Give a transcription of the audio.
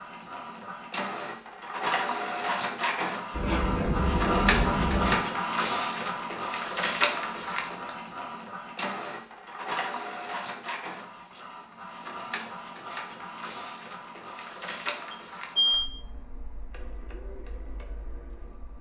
(no speech)